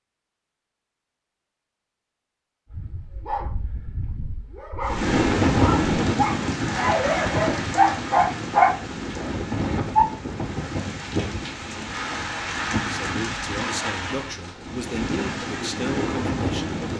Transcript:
doctrine was the need for external confirmation of